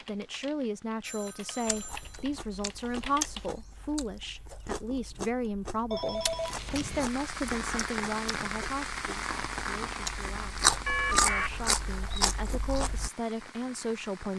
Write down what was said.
then it surely is natural to say, these results are impossible, foolish, at least very improbable. Hence there must have been something wrong with the hypothesis. But they are shocking from an ethical, aesthetic, and social point of view.